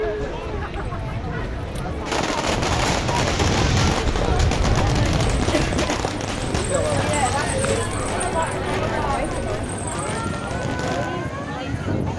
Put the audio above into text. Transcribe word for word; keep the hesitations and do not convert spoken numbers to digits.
(no speech)